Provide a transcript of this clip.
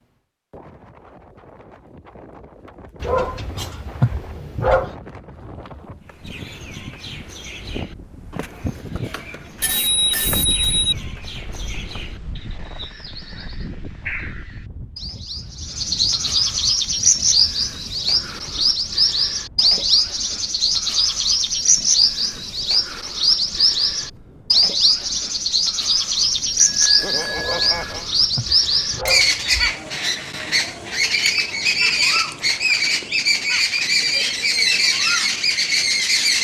(no speech)